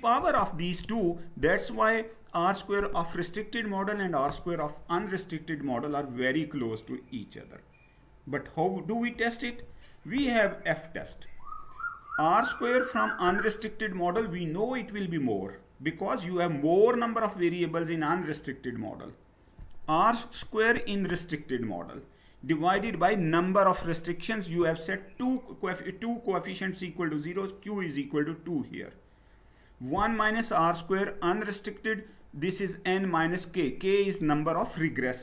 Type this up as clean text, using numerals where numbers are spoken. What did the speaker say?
power of these two. That's why R square of restricted model and R square of unrestricted model are very close to each other. But how do we test it? We have F test. R square from unrestricted model, we know it will be more because you have more number of variables in unrestricted model. R square in restricted model divided by number of restrictions. You have set two coefficients equal to 0, Q is equal to 2 here. 1 minus R square unrestricted, this is N minus K. K is number of regress.